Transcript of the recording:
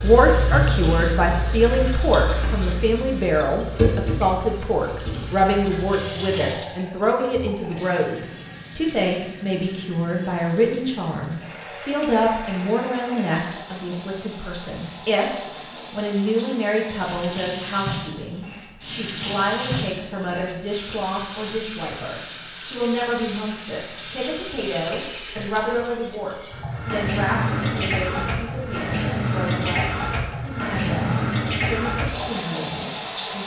Warts are cured by stealing pork from the family barrel of salted pork, rubbing the warts with it, and throwing it into the road. Toothache may be cured by a written charm, sealed up and worn around the neck of the afflicted person. If, when a newly married couple does housekeeping, she slyly takes her mother's dishcloth or dish wiper, she will never be homesick. Take a potato and rub it over the wart, then wrap the potato in a piece of paper and throw it away. Think of my dad. Goodness of skin to him.